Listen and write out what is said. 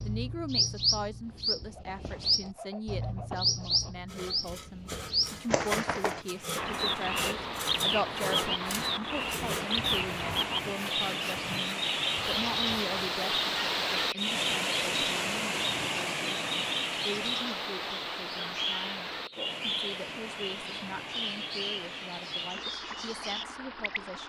The Negro makes 1,000 fruitless efforts to insinuate himself amongst men who repulse him. He conforms to the tastes of his oppressors, adopts their opinions, and hopes by imitating them to form part of their community. But not only are they desperate, but indispensable to the unity of civilization. They would even have great difficulty in applying it. He can say that his race is naturally inferior to that of the whites. He assents to the proposition